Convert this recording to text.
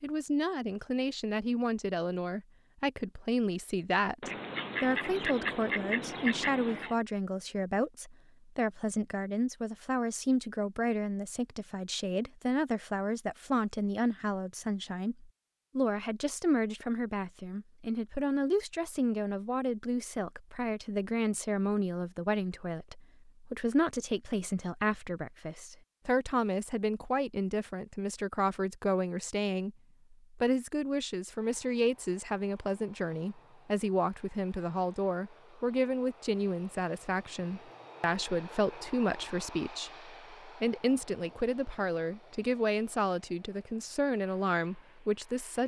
It was not inclination that he wanted, Eleanor. I could plainly see that. There are quaint old courtyards and shadowy quadrangles hereabouts. There are pleasant gardens where the flowers seem to grow brighter in the sanctified shade than other flowers that flaunt in the unhallowed sunshine. Laura had just emerged from her bathroom and had put on a loose dressing gown of wadded blue silk prior to the grand ceremonial of the wedding toilet, which was not to take place until after breakfast. Sir Thomas had been quite indifferent to Mr. Crawford's going or staying, but his good wishes for Mr. Yates's having a pleasant journey, as he walked with him to the hall door, were given with genuine satisfaction. Dashwood felt too much for speech, and instantly quitted the parlor to give way in solitude to the concern and alarm which this sudden